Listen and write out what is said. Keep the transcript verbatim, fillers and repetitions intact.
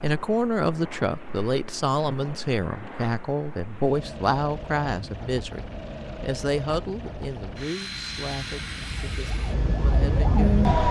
In a corner of the truck, the late Solomon's harem cackled and voiced loud cries of misery as they huddled in the rude, slavic, what had been